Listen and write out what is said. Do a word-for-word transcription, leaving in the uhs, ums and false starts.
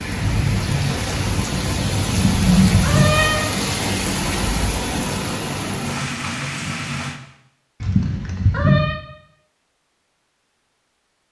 (no speech)